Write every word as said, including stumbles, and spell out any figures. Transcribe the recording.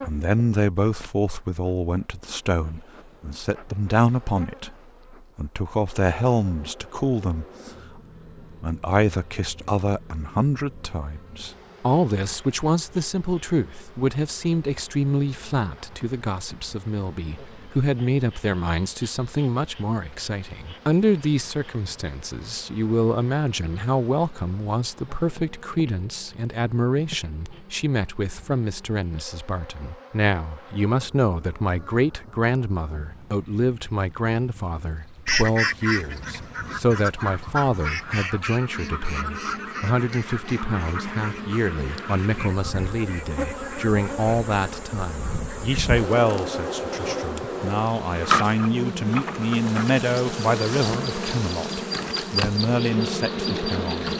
And then they both forthwithal went to the stone, and set them down upon it, and took off their helms to cool them, and either kissed other an hundred times. All this, which was the simple truth, would have seemed extremely flat to the gossips of Milby, who had made up their minds to something much more exciting. Under these circumstances, you will imagine how welcome was the perfect credence and admiration she met with from Mister and Missus Barton. Now, you must know that my great-grandmother outlived my grandfather twelve years, so that my father had the jointure to pay, one hundred fifty pounds half yearly, on Michaelmas and Lady Day, during all that time. Ye say well, said Sir Tristram. Now I assign you to meet me in the meadow by the river of Camelot, where Merlin set the Peron.